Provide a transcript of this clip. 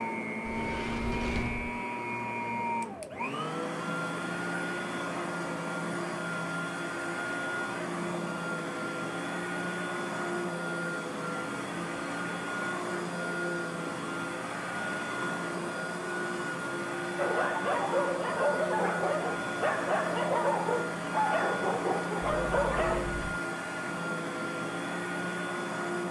(no speech)